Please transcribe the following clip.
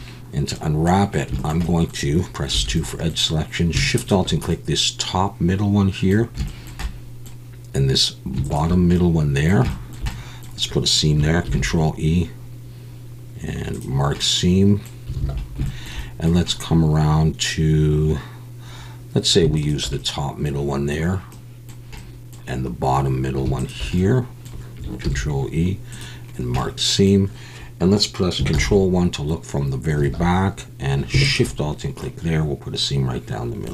And to unwrap it, I'm going to press 2 for edge selection, Shift-Alt and click this top middle one here, and this bottom middle one there. Let's put a seam there, Control-E, and mark seam. And let's come around to, let's say we use the top middle one there, and the bottom middle one here, Control-E, and mark seam. And let's press Control-1 to look from the very back, and Shift-Alt and click there. We'll put a seam right down the middle.